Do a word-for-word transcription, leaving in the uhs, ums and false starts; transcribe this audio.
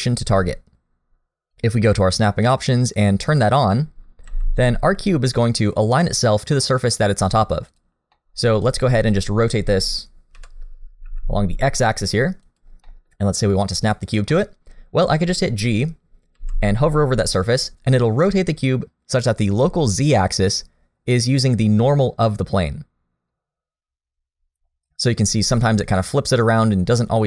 to target. If we go to our snapping options and turn that on, then our cube is going to align itself to the surface that it's on top of. So let's go ahead and just rotate this along the x-axis here. And let's say we want to snap the cube to it. Well, I could just hit G and hover over that surface, and it'll rotate the cube such that the local z-axis is using the normal of the plane. So you can see sometimes it kind of flips it around and doesn't always